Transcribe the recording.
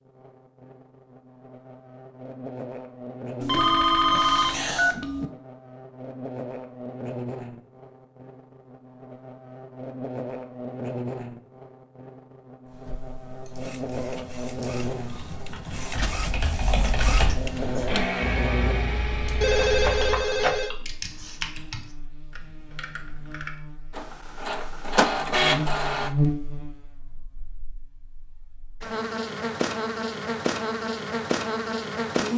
(no speech)